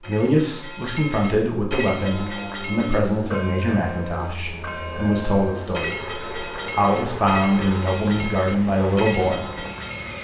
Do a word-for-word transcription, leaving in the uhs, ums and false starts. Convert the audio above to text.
Milius was confronted with the weapon in the presence of Major McIntosh and was told its story, how it was found in the nobleman's garden by the little boy,